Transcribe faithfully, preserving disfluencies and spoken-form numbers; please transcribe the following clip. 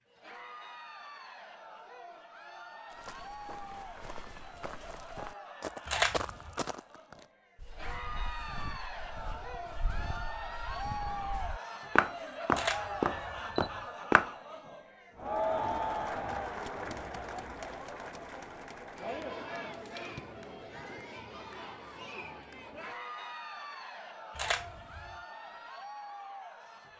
(no speech)